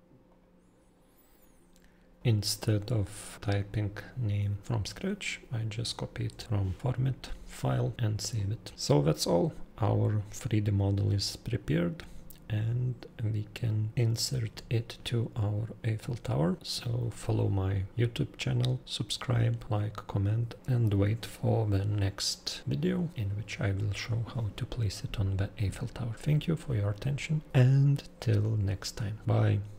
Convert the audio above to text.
Instead of typing name from scratch, I just copy it from format file and save it. So that's all. Our 3D model is prepared and we can insert it to our Eiffel Tower. So follow my YouTube channel, subscribe, like, comment, and wait for the next video in which I will show how to place it on the Eiffel Tower. Thank you for your attention and till next time. Bye.